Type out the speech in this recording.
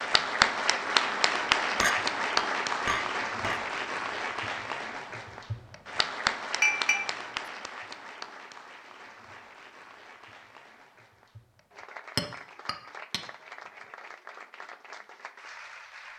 (no speech)